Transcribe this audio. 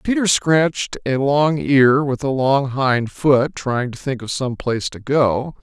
Peter scratched a long ear with a long hind foot, trying to think of some place to go.